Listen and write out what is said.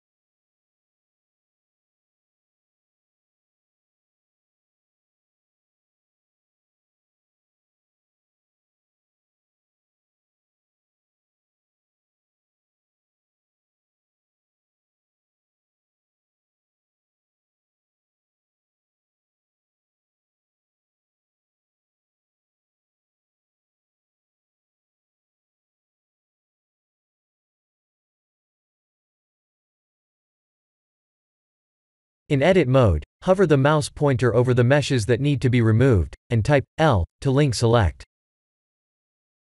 In edit mode, hover the mouse pointer over the meshes that need to be removed, and type L to link select.